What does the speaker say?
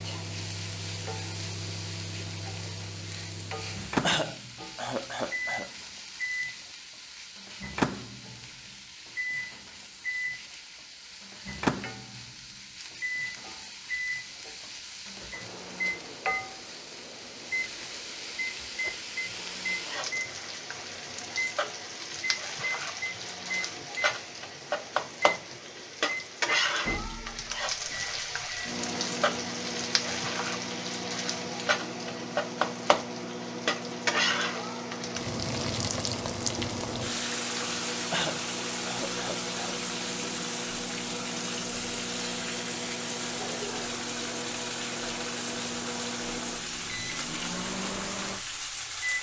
(no speech)